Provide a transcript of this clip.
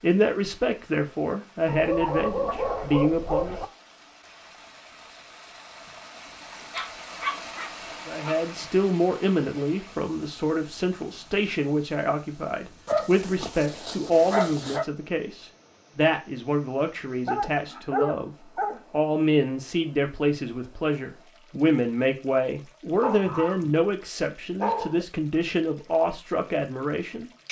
In that respect, therefore, I had an advantage, being a pony. I had still more eminently from the sort of central station which I occupied, with respect to all the movements of the case. That is one of the luxuries attached to love. All men cede their places with pleasure. Women make way. Were there then no exceptions to this condition of awe-struck admiration?